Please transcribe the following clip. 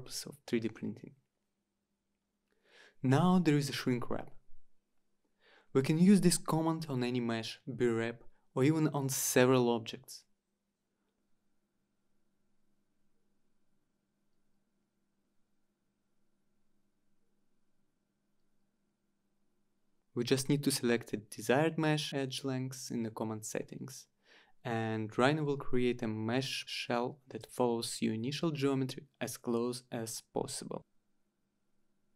of 3D printing. Now there is a shrink wrap. We can use this command on any mesh, B-wrap, or even on several objects. We just need to select a desired mesh edge length in the command settings, and Rhino will create a mesh shell that follows your initial geometry as close as possible.